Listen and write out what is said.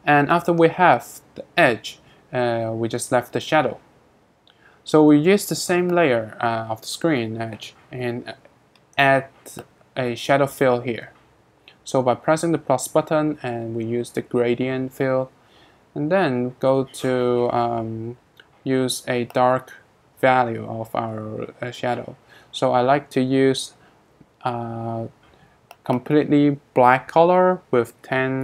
And after we have the edge, we just left the shadow. So we use the same layer of the screen edge and add a shadow fill here. So by pressing the plus button, and we use the gradient fill, and then go to use a dark value of our shadow. So I like to use completely black color with 10